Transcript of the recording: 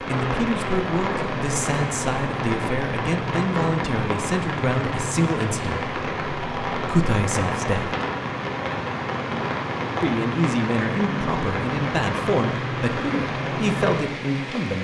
In the Petersburg world, this sad side of the affair again involuntarily centered around a single incident: Kutaisov's death. Pretty an easy manner, improper and in bad form, but here he felt it incumbent